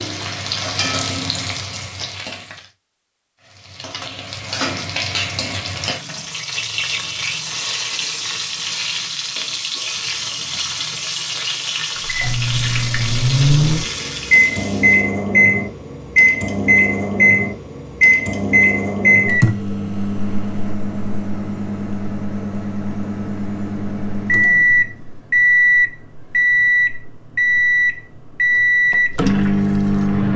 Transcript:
(no speech)